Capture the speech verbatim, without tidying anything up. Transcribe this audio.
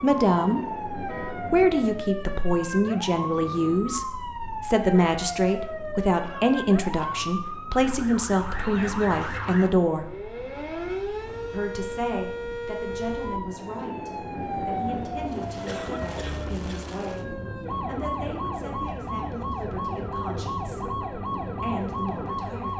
"Madame, where do you keep the poison you generally use?" said the magistrate, without any introduction, placing himself between his wife and the door. "I heard to say that the gentleman was right, that he intended to discover in his way, and that they would set the example of liberty of conscience." And the mob retired.